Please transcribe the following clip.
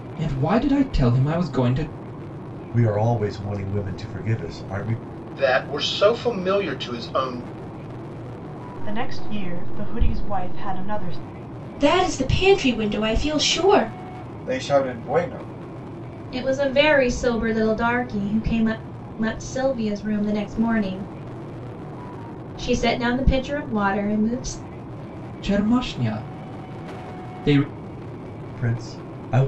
Yet why did I tell him I was going to... We are always wanting women to forgive us, aren't we? That were so familiar to his own... The next year, the hoodie's wife had another... That is the pantry window, I feel sure. They shouted bueno. It was a very sober little darky who came up Sylvia's room the next morning. She set down the pitcher of water and moved... Chermoshnia. Prince,